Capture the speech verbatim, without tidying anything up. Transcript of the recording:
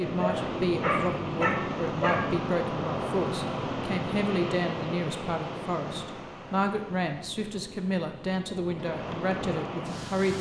It might be of rotten wood, or it might be broken by force, came heavily down in the nearest part of the forest. Margaret ran, swift as Camilla, down to the window and rapped at it with a hurried